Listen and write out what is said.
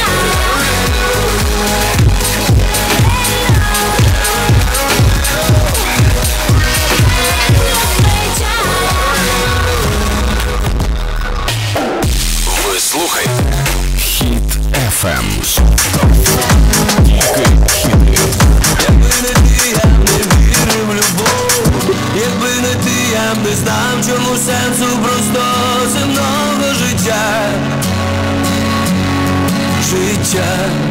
Не знав, чому сенсу просто земного життя.